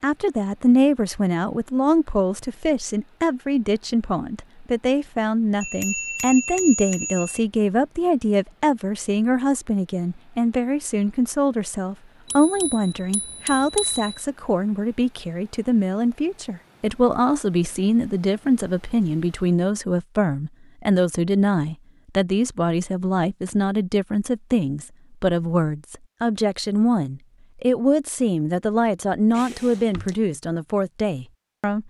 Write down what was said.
After that, the neighbors went out with long poles to fish in every ditch and pond, but they found nothing. And then Dame Ilse gave up the idea of ever seeing her husband again, and very soon consoled herself, only wondering how the sacks of corn were to be carried to the mill in future. It will also be seen that the difference of opinion between those who affirm and those who deny that these bodies have life is not a difference of things, but of words. Objection 1. It would seem that the lights ought not to have been produced on the 4th day. From